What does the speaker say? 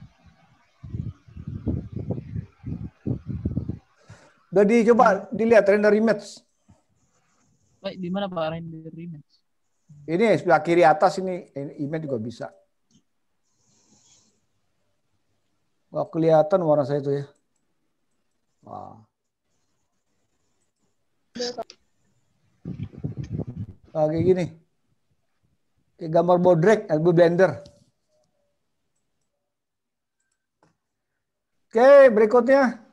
Udah coba dilihat render image. Baik, di mana Pak render image? Ini sebelah kiri atas ini image juga bisa. Wah, kelihatan warna saya itu ya. Wah. Kayak gini. Kayak gambar bodrek, Blender. Oke, berikutnya.